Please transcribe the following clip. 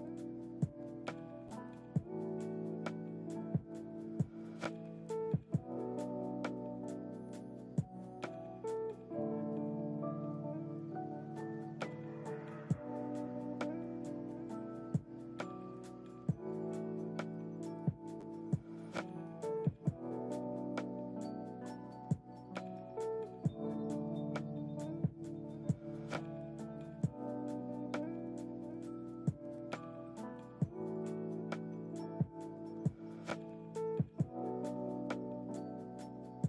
(no speech)